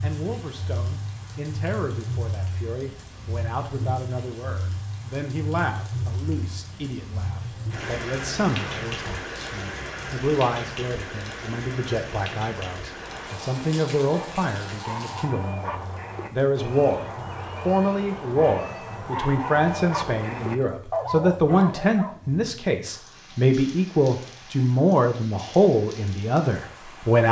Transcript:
And Wolverstone, in terror before that fury, went out without another word. Then he laughed, a loose, idiot laugh that lit some players' hearts. The blue eyes glared at him from under the jet black eyebrows, and something of their old fire began to kindle in them. There is war, formally war, between France and Spain in Europe, so that the 1/10 in this case may be equal to more than the whole in the other. When